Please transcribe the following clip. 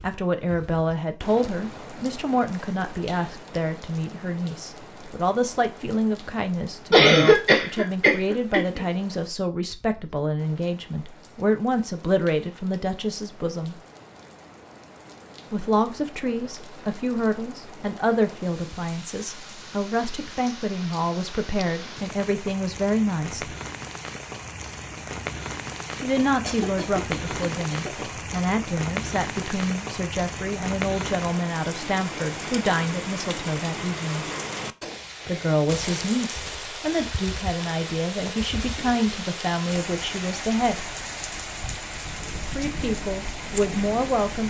After what Arabella had told her, Mr. Morton could not be asked there to meet her niece; but all the slight feeling of kindness to the girl which had been created by the tidings of so respectable an engagement were at once obliterated from the Duchess's bosom. With logs of trees, a few hurdles, and other field appliances, a rustic banqueting hall was prepared, and everything was very nice. She did not see Lord Rufford before dinner, and at dinner sat between Sir Geoffrey and an old gentleman out of Stamford who dined at Mistletoe that evening. The girl was his niece, and the Duke had an idea that he should be kind to the family of which she was the head. 3 people would more welcome